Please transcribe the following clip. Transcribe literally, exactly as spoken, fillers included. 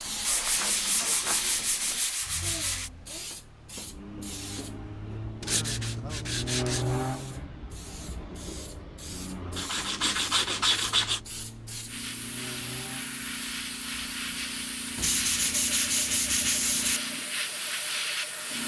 (no speech)